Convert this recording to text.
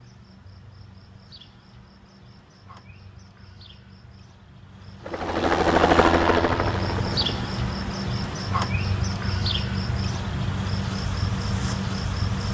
(no speech)